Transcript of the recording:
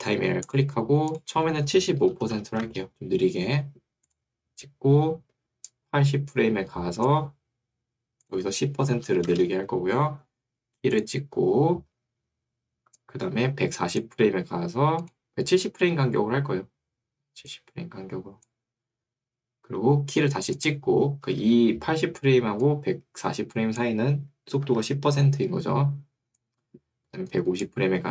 타임을 클릭하고 처음에는 75%로 할게요. 좀 느리게 찍고 80프레임에 가서 여기서 10%를 느리게 할 거고요. 키를 찍고 그 다음에 140프레임에 가서 70프레임 간격으로 할 거예요. 70프레임 간격으로. 그리고 키를 다시 찍고 이 80프레임하고 140프레임 사이는 속도가 10%인 거죠. 그 다음에 150프레임에